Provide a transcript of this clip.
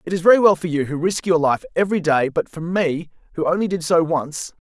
It is very well for you who risk your life every day, but for me, who only did so once,